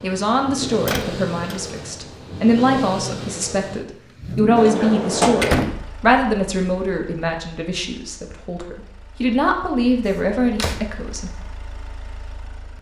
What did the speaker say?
He was on the story that her mind was fixed. And in life also, he suspected, it would always be the story, rather than its remoter imaginative issues that would hold her. He did not believe there were ever any echoes in her.